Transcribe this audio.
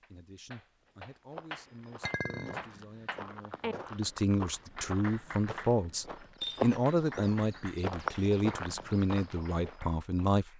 In addition, I had always a most earnest desire to know how to distinguish the true from the false, in order that I might be able clearly to discriminate the right path in life